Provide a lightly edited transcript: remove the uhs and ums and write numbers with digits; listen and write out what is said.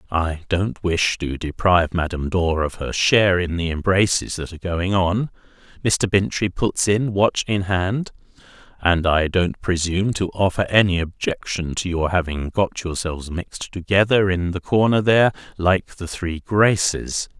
I don't wish to deprive Madame Dor of her share in the embraces that are going on," Mr. Bintrey puts in, watch in hand, "and I don't presume to offer any objection to your having got yourselves mixed together in the corner there, like the three Graces.